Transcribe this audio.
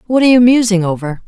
What are you musing over?